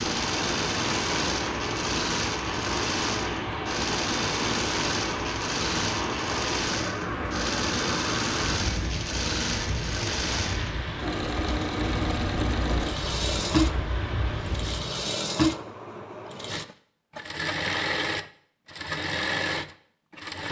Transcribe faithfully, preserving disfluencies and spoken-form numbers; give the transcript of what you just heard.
(no speech)